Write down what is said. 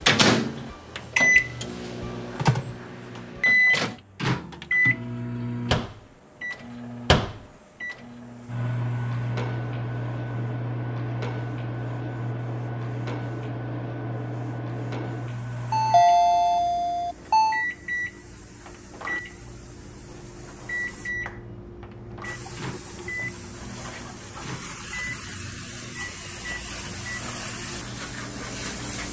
(no speech)